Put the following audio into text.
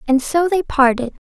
And so they parted.